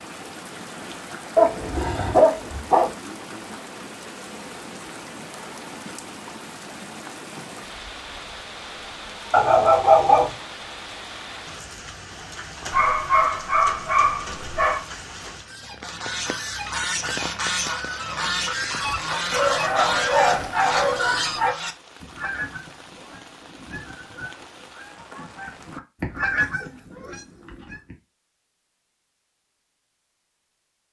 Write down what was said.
(no speech)